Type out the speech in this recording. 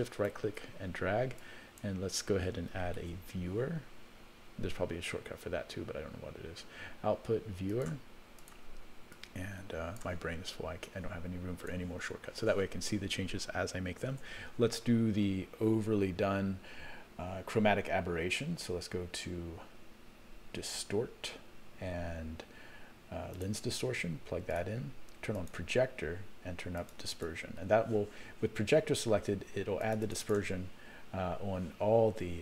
Shift right click and drag, and let's go ahead and add a viewer. There's probably a shortcut for that too, but I don't know what it is. Output viewer, and my brain is full. I don't have any room for any more shortcuts, so that way I can see the changes as I make them. Let's do the overly done chromatic aberration. So let's go to distort and lens distortion, plug that in, turn on projector and turn up dispersion, and that will, with projector selected, it'll add the dispersion on all the